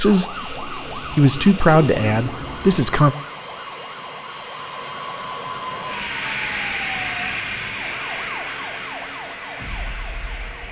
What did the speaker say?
He was too proud to add, "This is